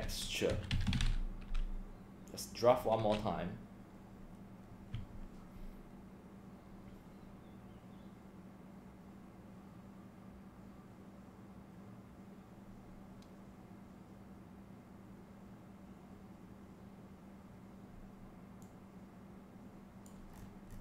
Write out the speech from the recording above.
texture. Let's draft one more time.